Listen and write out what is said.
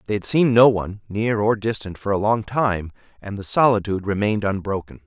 They had seen no one, near or distant, for a long time, and the solitude remained unbroken.